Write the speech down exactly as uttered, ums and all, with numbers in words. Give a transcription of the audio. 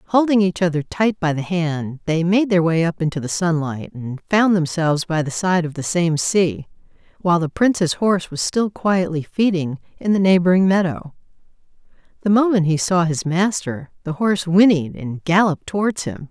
Holding each other tight by the hand, they made their way up into the sunlight and found themselves by the side of the same sea, while the prince's horse was still quietly feeding in the neighboring meadow. The moment he saw his master, the horse whinnied and galloped towards him.